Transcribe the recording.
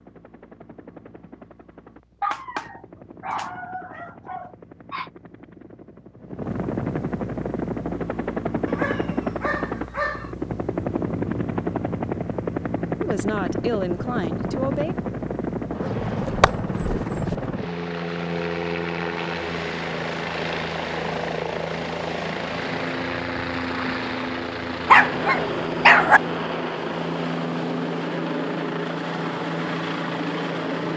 Who is not ill-inclined to obey?